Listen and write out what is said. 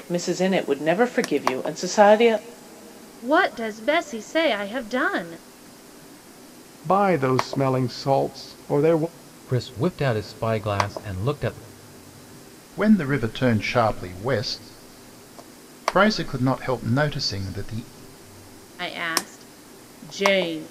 Mrs. Innitt would never forgive you, and society... What does Bessie say I have done? Buy those smelling salts, or there will... Chris whipped out his spyglass and looked at them. When the river turned sharply west, Fraser could not help noticing that the... I asked. Jane,